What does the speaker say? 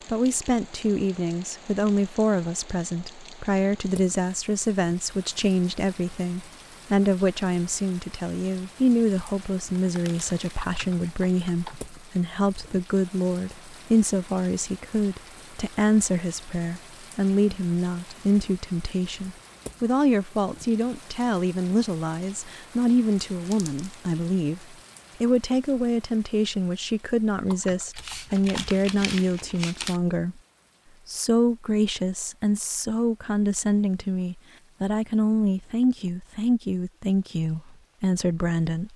But we spent 2 evenings with only 4 of us present, prior to the disastrous events which changed everything, and of which I am soon to tell you. He knew the hopeless misery such a passion would bring him, and helped the good Lord, insofar as he could, to answer his prayer, and lead him not into temptation. With all your faults, you don't tell even little lies, not even to a woman, I believe. It would take away a temptation which she could not resist, and yet dared not yield to much longer. So gracious and so condescending to me, that I can only thank you, answered Brandon.